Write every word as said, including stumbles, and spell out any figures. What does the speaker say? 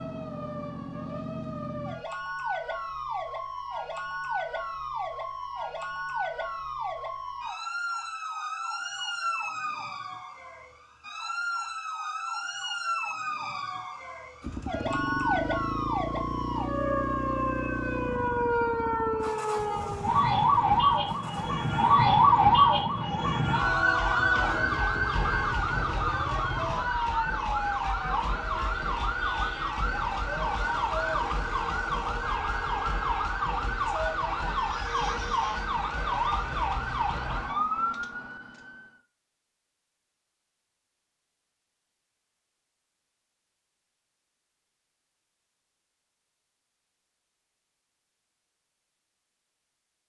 (no speech)